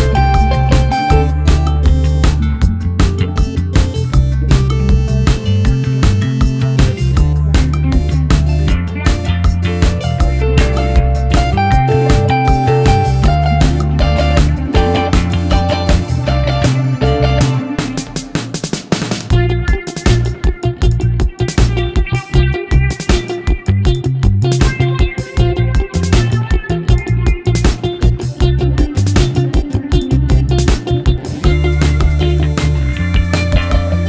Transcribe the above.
(no speech)